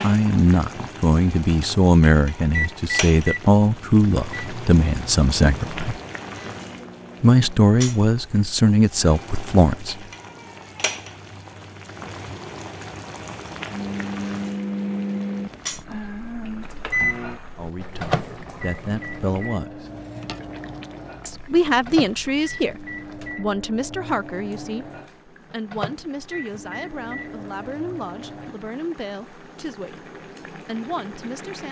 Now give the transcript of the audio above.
I am not going to be so American as to say that all true love demands some sacrifice. My story was concerning itself with Florence. I'll retell that fellow was. We have the entries here. One to Mr. Harker, you see, and one to Mr. Josiah Brown of Laburnum Lodge, Laburnum Vale, Chiswick, and one to Mr. Sam